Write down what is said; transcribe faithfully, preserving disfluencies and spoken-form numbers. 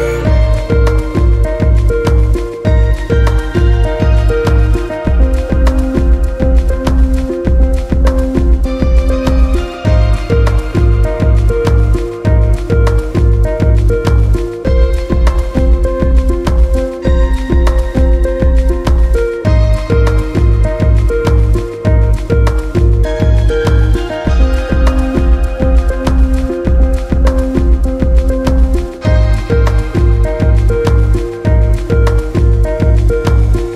(no speech)